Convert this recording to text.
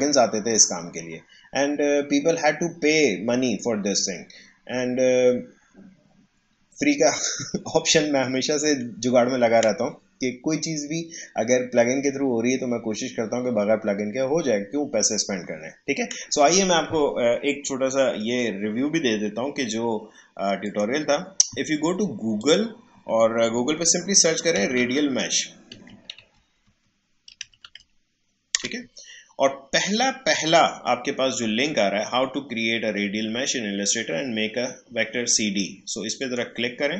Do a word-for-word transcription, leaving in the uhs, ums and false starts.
Tokens आते थे इस काम के लिए, एंड पीपल हैड टू पे money for this thing, and free का ऑप्शन मैं हमेशा से जुगाड़ में लगा रहता हूँ कि कोई चीज़ भी अगर प्लगइन के थ्रू हो रही है तो मैं कोशिश करता हूँ कि बगैर प्लगइन के हो जाए, क्यों पैसे स्पेंड करने, ठीक है। सो आइए मैं आपको एक छोटा सा ये रिव्यू भी दे देता हूँ कि जो ट्यूटोरियल था, if you go to Google और गूगल पे सिंपली सर्च करें रेडियल मैश, ठीक है, और पहला पहला आपके पास जो लिंक आ रहा है, how to create a radial mash in Illustrator and make a vector C D, सो इस पे जरा क्लिक करें